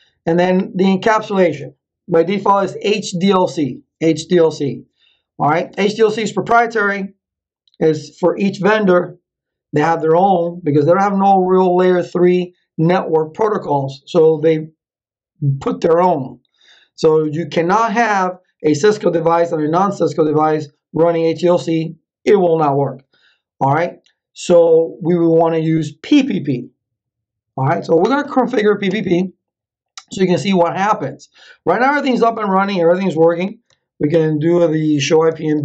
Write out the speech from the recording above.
And then the encapsulation. By default is HDLC. HDLC. All right. HDLC is proprietary. It's for each vendor. They have their own because they don't have no real layer 3 network protocols. So they put their own. So you cannot have a Cisco device and a non-Cisco device running HDLC. It will not work. All right. So we will want to use PPP. All right. So we're going to configure PPP so you can see what happens. Right now, everything's up and running. Everything's working. We can do the show IP and